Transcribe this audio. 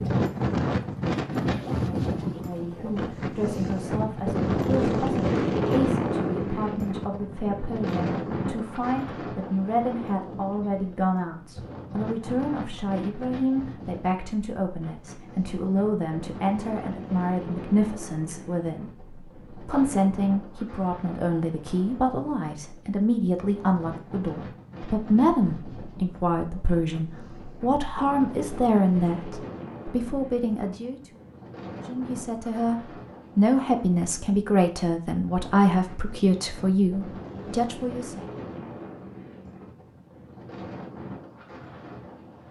Dressing herself as quickly as possible, hastened to the apartment of the fair Persian, to find that Noureddin had already gone out. On the return of Shah Ibrahim, they begged him to open it, and to allow them to enter and admire the magnificence within. Consenting, he brought not only the key but a light, and immediately unlocked the door. "But, madam," inquired the Persian, "what harm is there in that?" Before bidding adieu to the Persian, he said to her, "No happiness can be greater than what I have procured for you. Judge for yourself."